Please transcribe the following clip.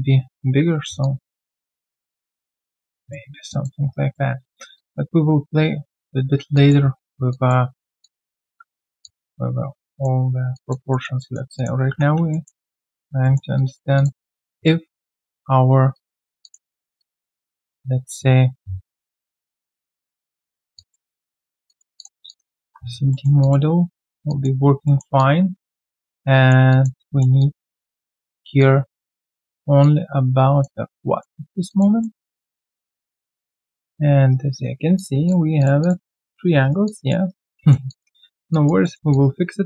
be bigger, so maybe something like that. But we will play a little bit later with all the proportions, let's say. Right now we're trying to understand if our, let's say, CD model will be working fine, and we need here only about a quad at this moment. And as you can see, we have triangles, yeah. No worries, we will fix it.